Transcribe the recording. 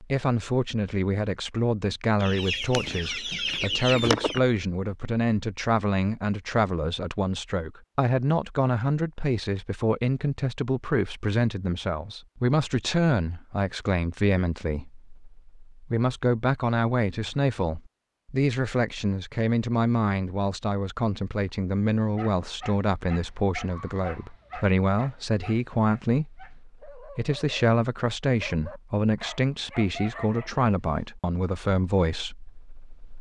If unfortunately we had explored this gallery with torches, a terrible explosion would have put an end to travelling and travellers at one stroke. I had not gone 100 paces before incontestable proofs presented themselves. "We must return," I exclaimed vehemently. "We must go back on our way to Snæfell." These reflections came into my mind whilst I was contemplating the mineral wealth stored up in this portion of the globe. "Very well," said he quietly. "It is the shell of a crustacean, of an extinct species called a trilobite," on with a firm voice.